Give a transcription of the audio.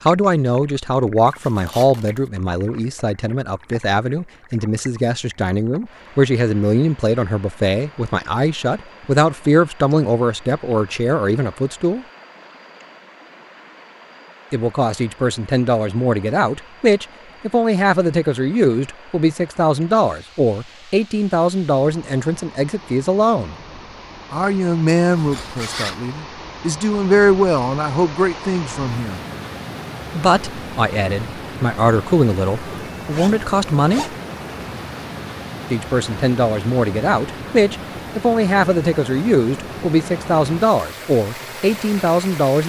How do I know just how to walk from my hall bedroom in my little east side tenement up 5th Avenue into Mrs. Gaster's dining room, where she has a million plate on her buffet, with my eyes shut, without fear of stumbling over a step or a chair or even a footstool? It will cost each person $10 more to get out, which, if only half of the tickets are used, will be $6,000, or $18,000 in entrance and exit fees alone. Our young man, wrote the Prescott leader, is doing very well, and I hope great things from him. But, I added, my ardor cooling a little, won't it cost money? Each person $10 more to get out, which, if only half of the tickets are used, will be $6,000, or $18,000